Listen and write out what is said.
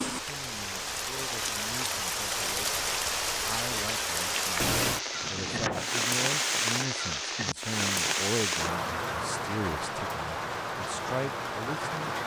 Innocence between Oregon and mysterious technique would strike a listener